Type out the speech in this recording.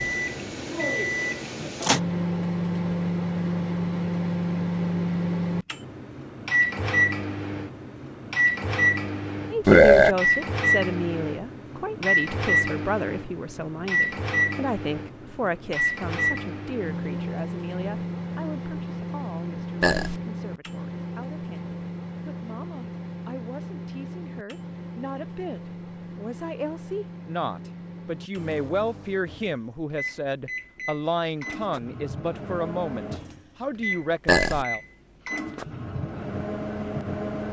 Dear Joseph, said Amelia, quite ready to kiss her brother if he were so minded; and I think, for a kiss from such a dear creature as Amelia, I would purchase all Mr. Reed's conservatories out of hand. "But, mamma, I wasn't teasing her, not a bit. Was I, Elsie?" "Not. But you may well fear him who has said, 'A lying tongue is but for a moment.' How do you reconcile